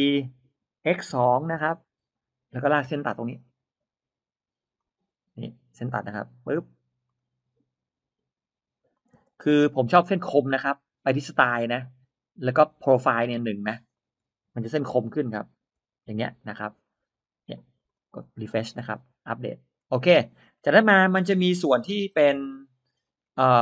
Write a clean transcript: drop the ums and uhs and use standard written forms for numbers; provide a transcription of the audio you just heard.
x 2นะครับแล้วก็ลากเส้นตัดตรงนี้นี่เส้นตัดนะครับปึ๊บคือผมชอบเส้นคมนะครับไปที่สไตล์นะแล้วก็โปรไฟล์เนี่ย1นะมันจะเส้นคมขึ้นครับอย่างเงี้ยนะครับเนี่ยกด refresh นะครับอัปเดตโอเคจากนั้นมามันจะมีส่วนที่เป็น